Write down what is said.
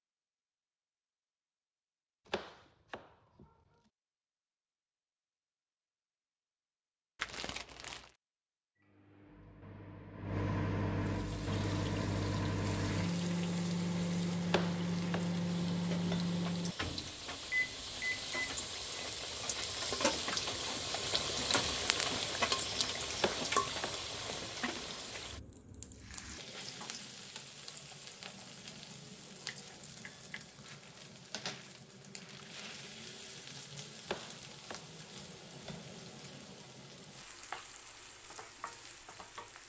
(no speech)